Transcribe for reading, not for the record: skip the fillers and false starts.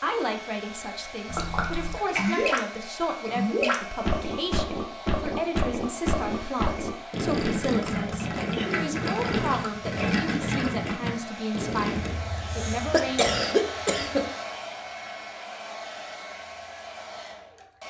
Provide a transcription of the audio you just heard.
I like writing such things, but of course nothing of the sort would ever be for publication, for editors insist on plot, so Priscilla says. There is an old proverb that beauty seems at times to be inspired. It never rains.